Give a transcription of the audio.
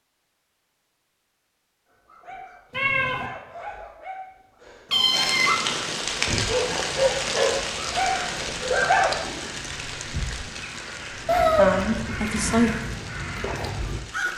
At the side.